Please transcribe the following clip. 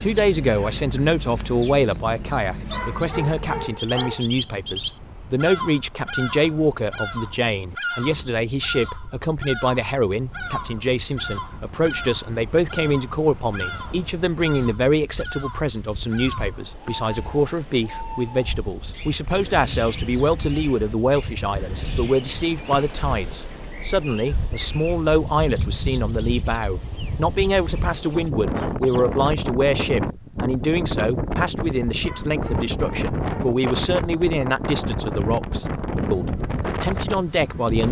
2 days ago I sent a note off to a whaler by a kayak requesting her captain to lend me some newspapers. The note reached Captain J. Walker of the Jane, and yesterday his ship, accompanied by the heroine, Captain J. Simpson, approached us and they both came in to call upon me, each of them bringing the very acceptable present of some newspapers, besides a quarter of beef with vegetables. We supposed ourselves to be well to leeward of the Whalefish Islands, but were deceived by the tides. Suddenly, a small low islet was seen on the lee bow. Not being able to pass to windward, we were obliged to wear ship, and in doing so, passed within the ship's length of destruction, for we were certainly within that distance of the rocks. Tempted on deck by the